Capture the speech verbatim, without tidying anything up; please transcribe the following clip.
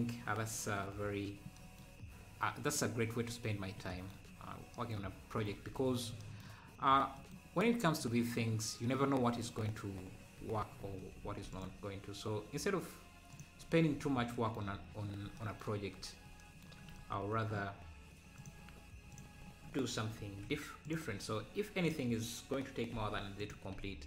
I was uh, very uh, that's a great way to spend my time uh, working on a project, because uh, when it comes to these things, you never know what is going to work or what is not going to. So instead of spending too much work on a, on, on a project, I'll rather do something diff different. So if anything is going to take more than a day to complete,